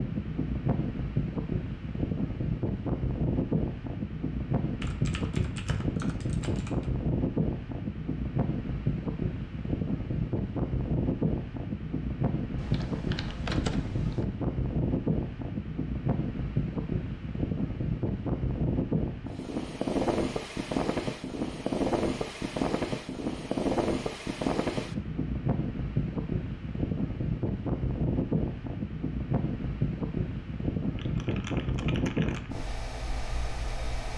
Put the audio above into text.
(no speech)